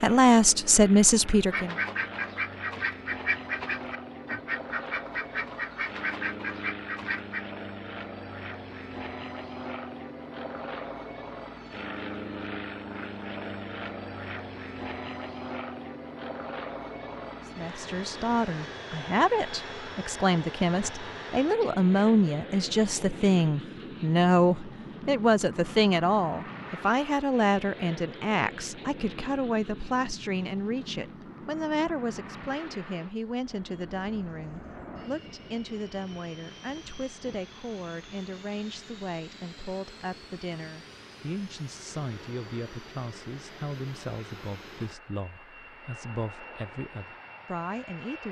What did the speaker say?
"At last," said Mrs. Peterkin. Smester's daughter. "I have it!" exclaimed the chemist. "A little ammonia is just the thing." No, it wasn't the thing at all. If I had a ladder and an axe, I could cut away the plastering and reach it. When the matter was explained to him, he went into the dining room, looked into the dumbwaiter, untwisted a cord, and arranged the weight, and pulled up the dinner. The ancient society of the upper classes held themselves above this law, as above every other. Try and eat